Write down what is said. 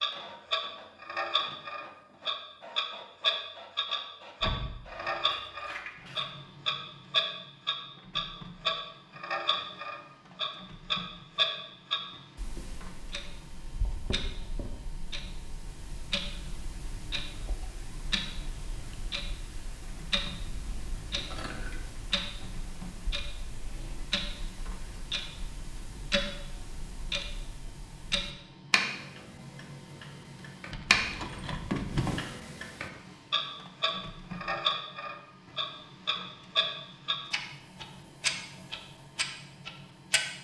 (no speech)